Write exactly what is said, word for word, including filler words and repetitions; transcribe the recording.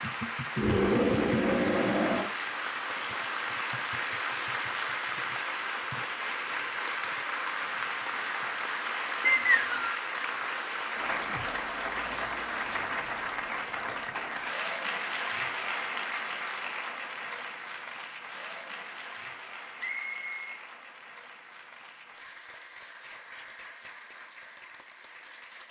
(no speech)